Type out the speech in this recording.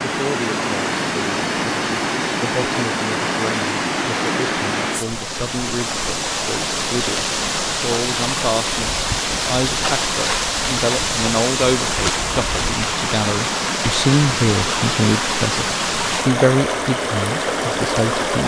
before the attack, the bottom of the ground was at this time formed a sudden ridge-top that slithered. The door was unfastened, eyes of Casper, enveloped in an old overcoat, shuffled into the gallery. "You seem here," continued the Professor, "to be very ignorant of the state of things.